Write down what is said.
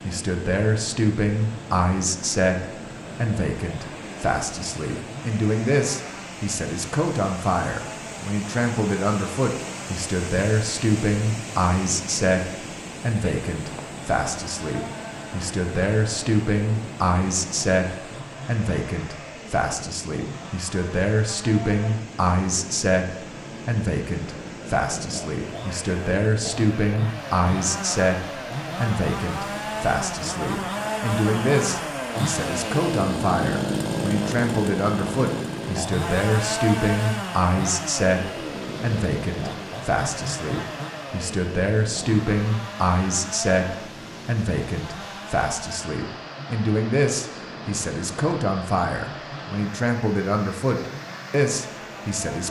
He stood there, stooping, eyes set and vacant, fast asleep. In doing this, he set his coat on fire. When he trampled it underfoot, he stood there, stooping, eyes set and vacant, fast asleep. He stood there, stooping, eyes set and vacant, fast asleep. He stood there, stooping, eyes set and vacant, fast asleep. He stood there, stooping, eyes set and vacant, fast asleep. In doing this, he set his coat on fire. When he trampled it underfoot, he stood there, stooping, eyes set and vacant, fast asleep. He stood there, stooping, eyes set and vacant, fast asleep. In doing this, he set his coat on fire. When he trampled it underfoot, he set his